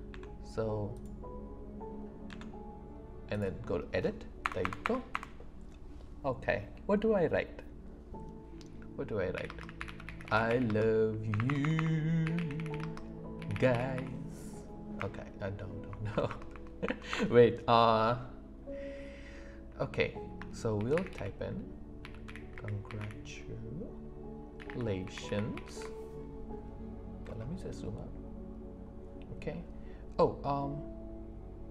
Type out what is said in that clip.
So, and then go to edit. There you go. Okay, what do I write? What do I write? I love you, guys. Okay, I don't know. Wait, okay, so we'll type in congratulations. Let me just zoom out. Okay. Oh,